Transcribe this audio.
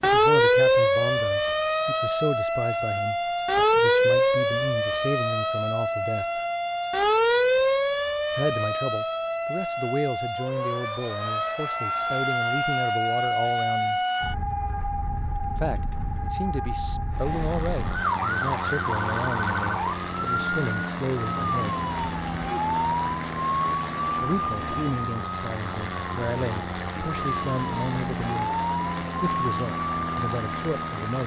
was one of the captain's bomb guns, which was so despised by him, which might be the means of saving me from an awful death. Added to my trouble, the rest of the whales had joined the old bull and were hoarsely spouting and leaping out of the water all around me. In fact, it seemed to be spouting all right. It was not circling around anymore, but was swimming slowly ahead. A recoil threw me against the side of the boat, where I lay, partially stunned and unable to move, with the result that about a foot of the mouth